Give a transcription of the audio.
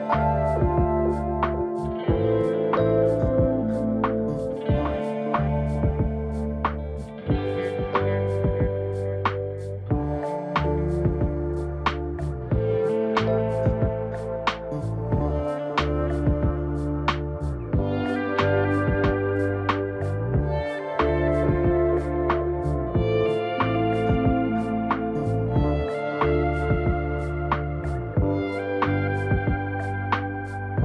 (no speech)